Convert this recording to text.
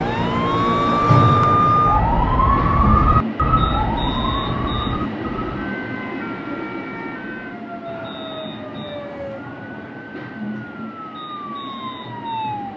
(no speech)